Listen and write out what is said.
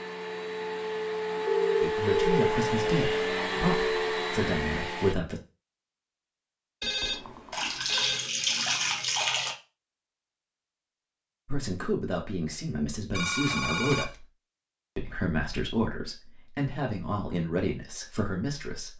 "We're attending a Christmas do." "Ah," said Diana, with emphasis. "A person could without being seen by Mrs. Bensusan or Rhoda," her master's orders, and having all in readiness for her mistress,